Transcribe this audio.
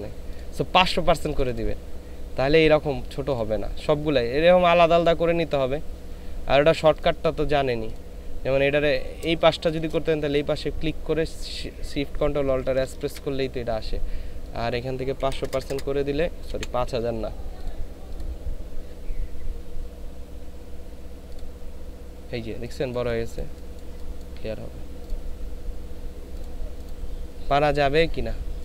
So 500% করে দিবেন, তাহলে এরকম ছোট হবে না, সবগুলাই এরকম আলাদা আলাদা করে নিতে হবে। আর এটা শর্টকাটটা তো জানেনি, যেমন এটারে এই পাশটা যদি করতেন তাহলে এই পাশে ক্লিক করে shift control alter S press করলেই তো এটা আসে। আর এখান থেকে 500% করে দিলে, সরি 5000 না, এই যে দেখছেন বড় হয়ে গেছে, ক্লিয়ার হবে। পারা যাবে কিনা?